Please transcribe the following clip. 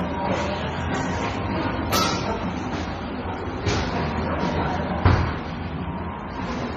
(no speech)